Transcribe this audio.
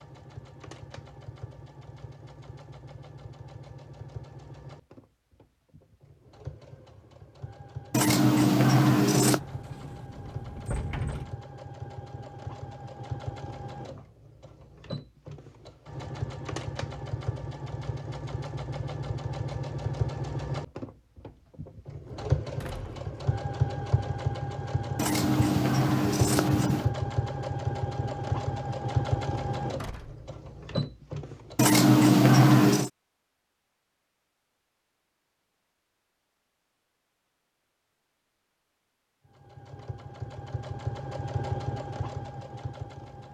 (no speech)